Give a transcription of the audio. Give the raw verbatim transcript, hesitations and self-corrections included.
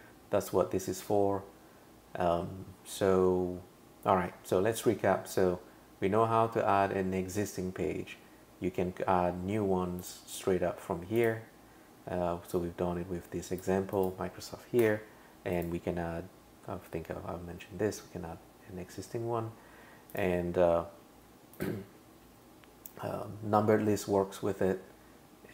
That's what this is for. Um, so, all right, so let's recap. So we know how to add an existing page. You can add new ones straight up from here. Uh, so we've done it with this example, Microsoft here, and we can add, I think I've, I've mentioned this, we can add an existing one. And uh, uh, numbered list works with it.